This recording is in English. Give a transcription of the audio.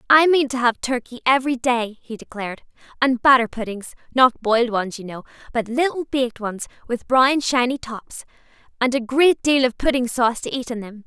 I mean to have turkey every day, he declared. And batter puddings, not boiled ones, you know, but little baked ones with brown shiny tops. And a great deal of pudding sauce to eat in them.